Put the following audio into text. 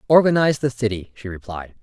"Organize the city," she replied.